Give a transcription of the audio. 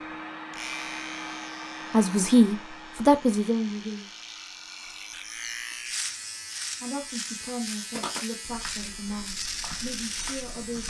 As was he, for that was his only will. And often she turned herself to look back at the man, maybe fear others